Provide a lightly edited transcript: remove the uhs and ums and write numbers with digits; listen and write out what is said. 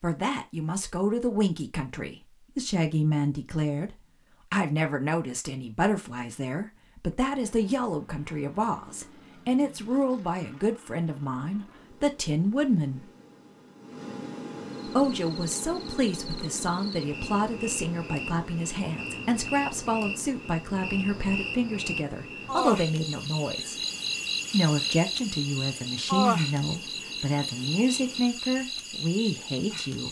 For that you must go to the Winkie Country," the Shaggy Man declared. "I've never noticed any butterflies there, but that is the Yellow Country of Oz, and it's ruled by a good friend of mine, the Tin Woodman." Ojo was so pleased with this song that he applauded the singer by clapping his hands, and Scraps followed suit by clapping her padded fingers together, although they made no noise. "No objection to you as a machine, you know, but as a music maker, we hate you,"